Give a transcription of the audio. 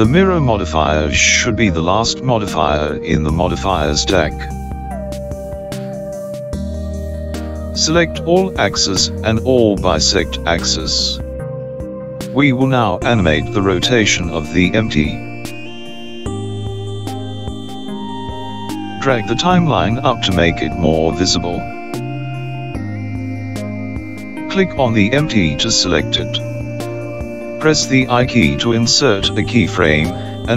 The mirror modifier should be the last modifier in the modifiers deck. Select all axes and all bisect axes. We will now animate the rotation of the empty. Drag the timeline up to make it more visible. Click on the empty to select it. Press the I key to insert a keyframe,